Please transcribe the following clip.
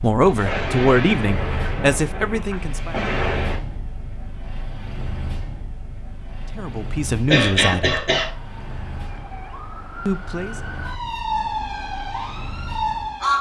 Moreover, toward evening, as if everything conspired, a terrible piece of news was added. Who plays?